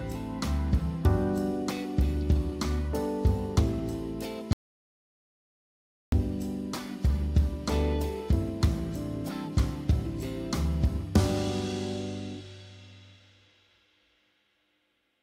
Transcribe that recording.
(no speech)